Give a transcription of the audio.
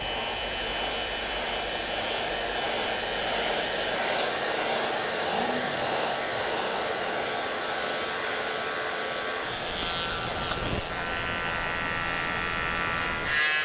(no speech)